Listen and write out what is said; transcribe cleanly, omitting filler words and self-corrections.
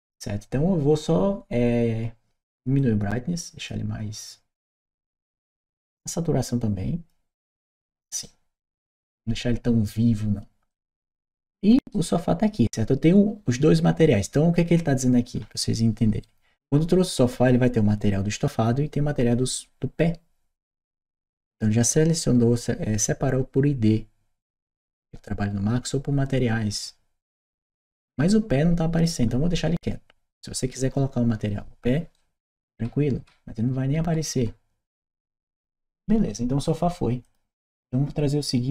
certo? Então eu vou só diminuir o brightness, deixar ele mais... A saturação também. Assim. Não deixar ele tão vivo, não. E o sofá tá aqui, certo? Eu tenho os dois materiais. Então o que é que ele tá dizendo aqui, para vocês entenderem? Quando eu trouxe o sofá, ele vai ter o material do estofado e tem o material do pé. Então já selecionou, separou por ID. Eu trabalho no Max ou por materiais. Mas o pé não está aparecendo, então eu vou deixar ele quieto. Se você quiser colocar o material no pé, tranquilo, mas ele não vai nem aparecer. Beleza, então o sofá foi. Então vamos trazer o seguinte.